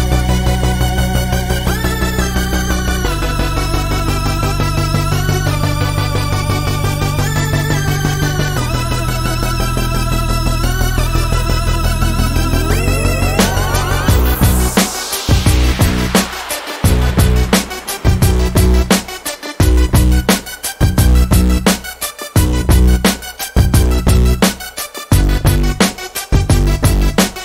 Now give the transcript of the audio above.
(no speech)